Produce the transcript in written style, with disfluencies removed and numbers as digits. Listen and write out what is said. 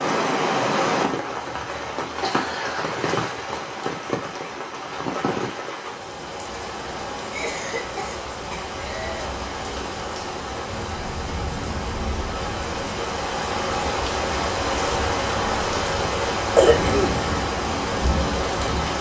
(no speech)